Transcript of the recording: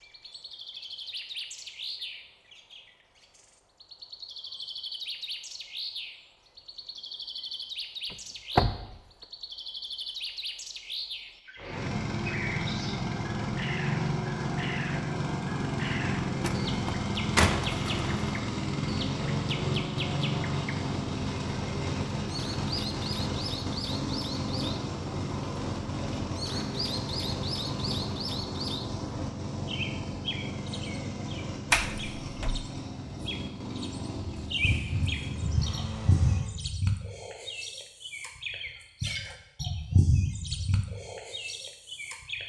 (no speech)